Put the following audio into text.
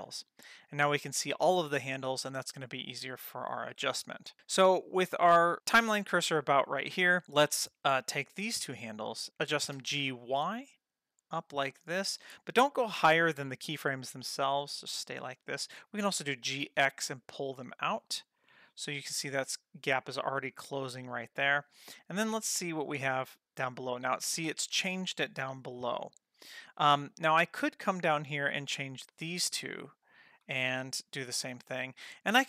And now we can see all of the handles, and that's going to be easier for our adjustment. So with our timeline cursor about right here, let's take these two handles, adjust them GY up like this, but don't go higher than the keyframes themselves, just stay like this. We can also do GX and pull them out. So you can see that gap is already closing right there. And then let's see what we have down below. Now see, it's changed it down below. Now I could come down here and change these two and do the same thing. And I